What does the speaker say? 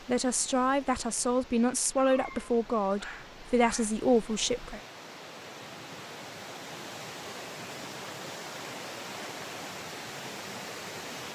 Let us strive that our souls be not swallowed up before God, for that is the awful shipwreck.